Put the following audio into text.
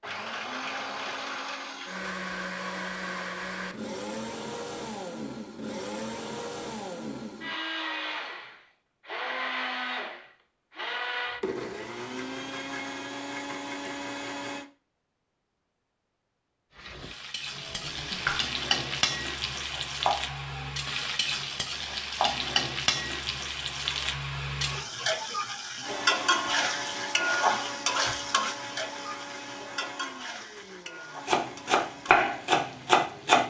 (no speech)